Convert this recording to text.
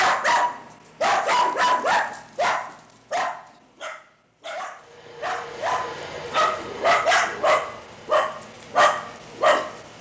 (no speech)